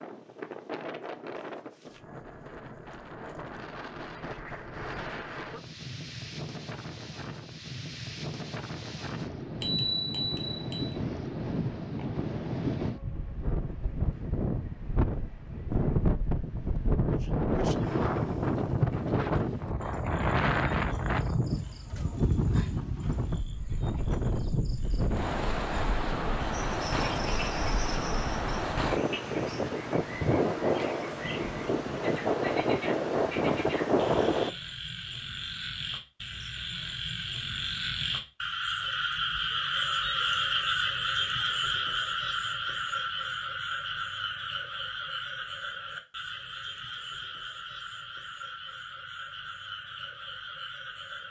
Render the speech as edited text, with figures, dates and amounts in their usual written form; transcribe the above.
Which